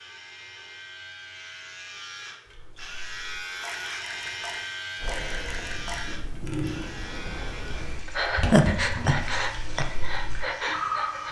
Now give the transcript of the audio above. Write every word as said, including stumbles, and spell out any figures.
(no speech)